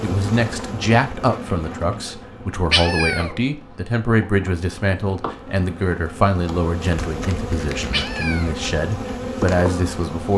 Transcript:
It was next jacked up from the trucks, which were hauled away empty. The temporary bridge was dismantled, and the girder finally lowered gently into position, in this shed. But as this was before